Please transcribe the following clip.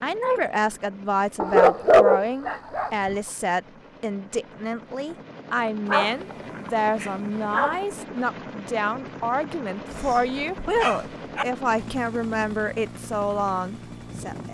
I never ask advice about growing, Alice said indignantly. I mean, there's a nice knockdown argument for you. Well, if I can't remember it so long, said